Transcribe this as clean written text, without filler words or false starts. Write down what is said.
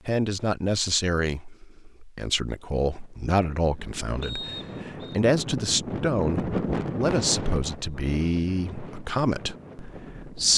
"Hand is not necessary," answered Nicole, not at all confounded. "And as to the stone, let us suppose it to be a comet.